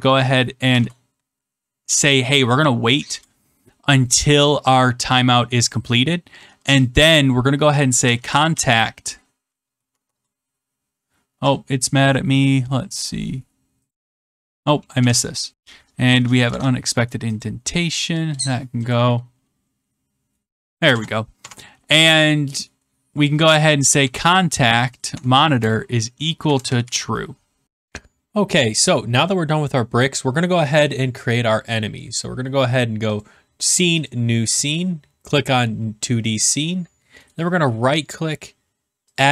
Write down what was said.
go ahead and say, hey, we're going to wait until our timeout is completed. And then we're going to go ahead and say contact. Oh, it's mad at me. Let's see. Oh, I missed this. And we have an unexpected indentation. That can go. There we go. And we can go ahead and say contact monitor is equal to true. Okay, so now that we're done with our bricks, we're going to go ahead and create our enemies. So we're going to go ahead and go scene, new scene, click on 2D scene. Then we're going to right click,